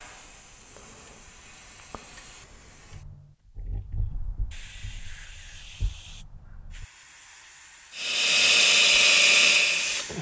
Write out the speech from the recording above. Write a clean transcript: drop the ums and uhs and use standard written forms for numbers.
(no speech)